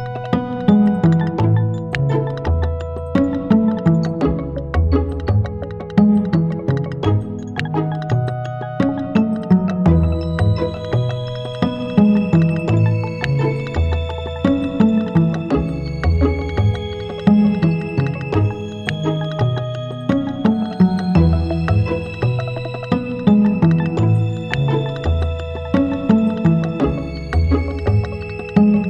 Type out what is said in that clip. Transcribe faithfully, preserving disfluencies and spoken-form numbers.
(no speech)